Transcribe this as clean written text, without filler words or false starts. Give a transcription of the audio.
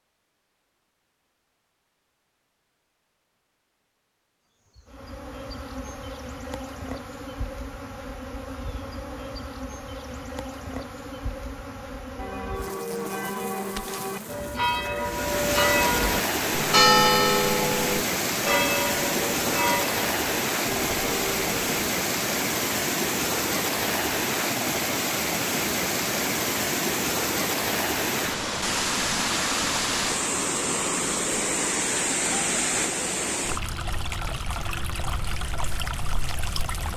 (no speech)